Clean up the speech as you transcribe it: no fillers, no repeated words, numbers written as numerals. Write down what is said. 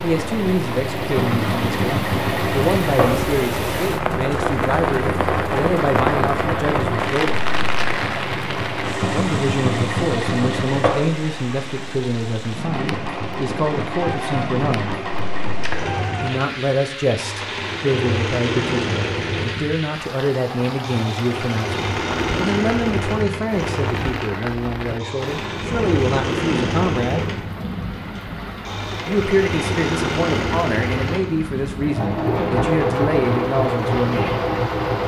He has 2 means of executing these commands. The one by a mysterious escape, managed through bribery, the other by buying off the judges with gold. One division of the force in which the most dangerous and desperate prisoners are confined is called the Court of St. Bernard. Do not let us jest, gravely replied Bertuzzi. Dare not to utter that name again as you have pronounced it. But then lend him the 20 francs, said the keeper, leaning on the other shoulder. Surely you will not refuse a comrade. You appear to consider this a point of honor, and it may be for this reason that you have delayed acknowledgment to a man.